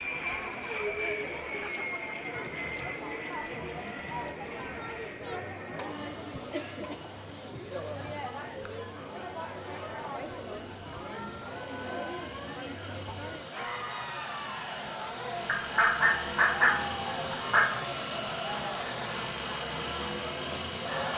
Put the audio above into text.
(no speech)